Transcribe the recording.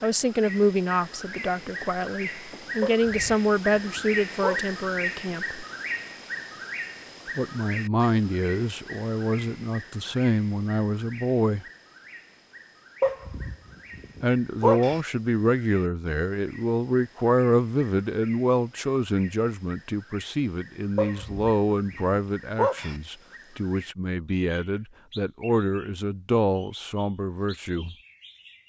"I was thinking of moving off," said the doctor quietly, "and getting to somewhere better suited for a temporary camp." "What my mind is, why was it not the same when I was a boy? And though all should be regular there, it will require a vivid and well-chosen judgment to perceive it in these low and private actions, to which may be added that order is a dull, sombre virtue.